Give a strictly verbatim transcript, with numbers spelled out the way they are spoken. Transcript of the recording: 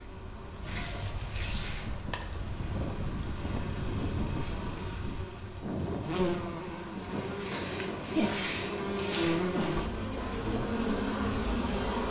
Yeah.